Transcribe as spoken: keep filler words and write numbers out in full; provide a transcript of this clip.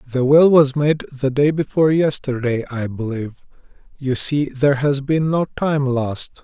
The will was made the day before yesterday, I believe. You see, there has been no time lost.